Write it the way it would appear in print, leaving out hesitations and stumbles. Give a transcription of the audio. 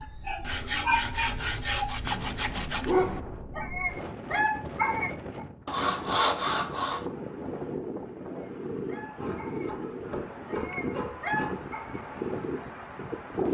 (no speech)